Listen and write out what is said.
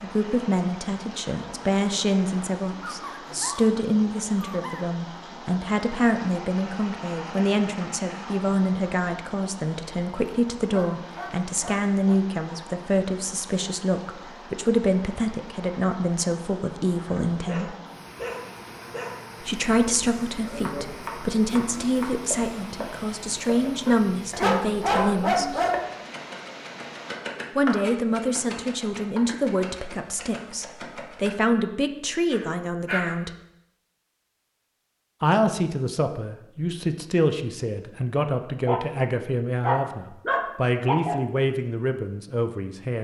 A group of men in tattered shirts, bare shins and sabots stood in the centre of the room, and had apparently been in conclave when the entrance of Yvonne and her guide caused them to turn quickly to the door and to scan the newcomers with a furtive, suspicious look, which would have been pathetic had it not been so full of evil intent. She tried to struggle to her feet, but intensity of excitement had caused a strange numbness to invade her limbs. One day, the mother sent her children into the wood to pick up sticks. They found a big tree lying on the ground. "I'll see to the supper. You sit still," she said, and got up to go to Agafea Mihalovna, by gleefully waving the ribbons over his head.